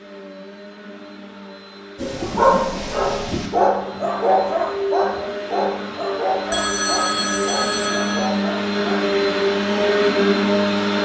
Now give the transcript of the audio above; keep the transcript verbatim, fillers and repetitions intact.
(no speech)